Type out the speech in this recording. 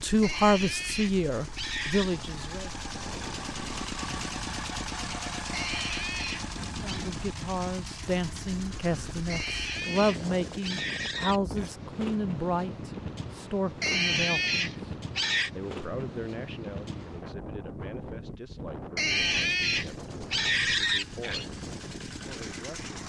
2 harvests a year. Village is red. Sound of guitars, dancing, castanets, love-making, houses clean and bright, storks in the balconies. They were proud of their nationality and exhibited a manifest dislike for foreign.